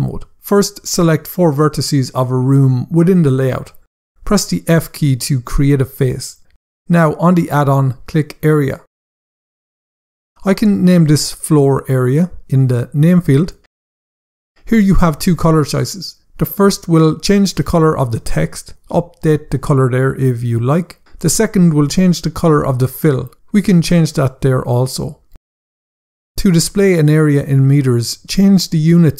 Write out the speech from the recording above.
mode. First, select 4 vertices of a room within the layout. Press the F key to create a face. Now on the add-on, click Area. I can name this floor area in the name field. Here you have 2 color choices. The first will change the color of the text, update the color there if you like. The second will change the color of the fill. We can change that there also. To display an area in meters, change the unit